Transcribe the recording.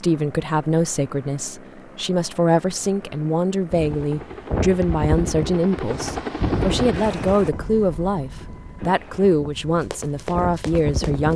Stephen could have no sacredness. She must forever sink and wander vaguely, driven by uncertain impulse, for she had let go the clue of life, that clue which once in the far-off years her young